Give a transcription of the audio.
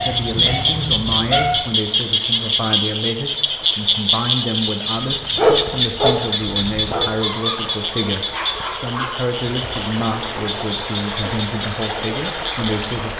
heavier lenses or Mayas when they sought to simplify their letters and combine them with others, took from the center of the ornate hieroglyphical figure some characteristic mark with which they represented the whole figure when they sought to